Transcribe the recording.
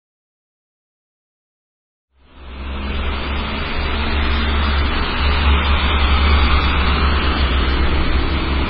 (no speech)